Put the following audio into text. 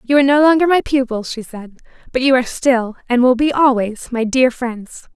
"You are no longer my pupils," she said, "but you are still, and will be always, my dear friends."